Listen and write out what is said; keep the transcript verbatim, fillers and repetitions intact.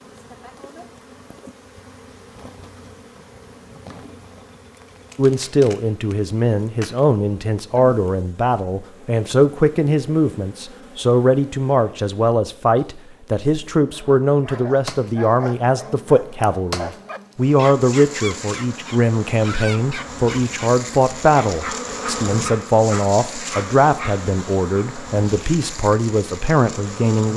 To instill into his men his own intense ardor in battle, and so quicken his movements, so ready to march as well as fight, that his troops were known to the rest of the army as the foot cavalry. We are the richer for each grim campaign, for each hard-fought battle. Skins had fallen off, a draft had been ordered, and the peace party was apparently gaining